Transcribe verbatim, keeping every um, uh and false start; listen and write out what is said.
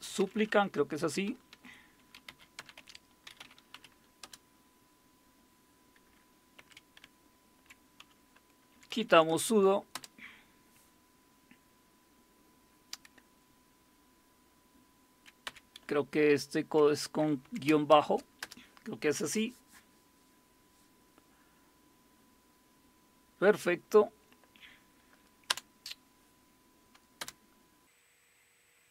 súplica, creo que es así. Quitamos sudo. Creo que este código es con guión bajo. Creo que es así. Perfecto.